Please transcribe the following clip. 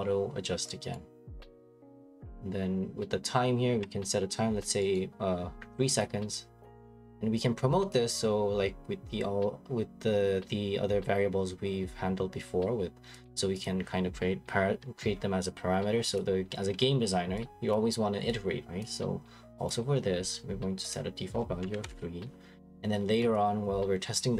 auto adjust again. And then with the time here, we can set a time, let's say 3 seconds, and we can promote this. So like with the other variables we've handled before, so we can kind of create them as a parameter. So as a game designer, you always want to iterate, right? So also for this, we're going to set a default value of 3, and then later on, while we're testing